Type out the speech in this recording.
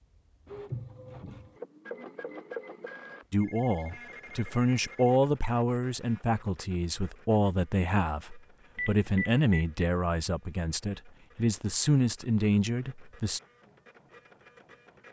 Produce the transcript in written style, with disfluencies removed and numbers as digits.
Do all, to furnish all the powers and faculties with all that they have. But if an enemy dare rise up against it, it is the soonest endangered,